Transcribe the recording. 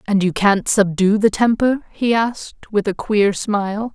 "And you can't subdue the temper?" he asked, with a queer smile.